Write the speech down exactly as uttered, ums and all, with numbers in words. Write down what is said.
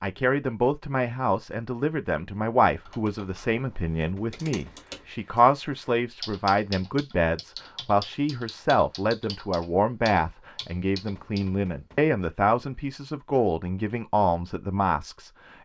I carried them both to my house and delivered them to my wife, who was of the same opinion with me. She caused her slaves to provide them good beds, while she herself led them to our warm bath and gave them clean linen. They and the thousand pieces of gold in giving alms at the mosques,